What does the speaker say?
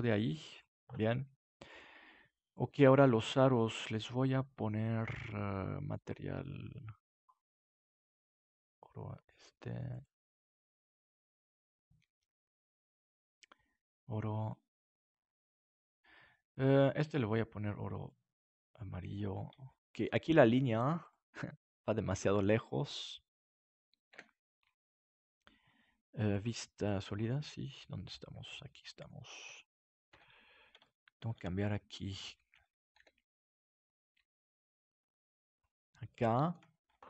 de ahí. Bien. Ok, ahora los aros. Les voy a poner material. Oro. Le voy a poner oro amarillo. Okay, aquí la línea va demasiado lejos. Vista sólida, sí. ¿Dónde estamos? Aquí estamos. Tengo que cambiar aquí. Acá.